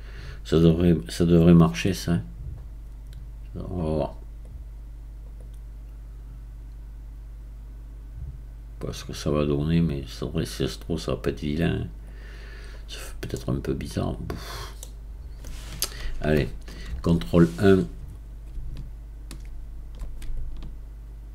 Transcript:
Ça devrait marcher, ça. On va voir. Pas ce que ça va donner, mais c'est vrai, si ça se trouve, ça va pas être vilain. Ça fait peut-être un peu bizarre. Bouf. Allez, CTRL 1.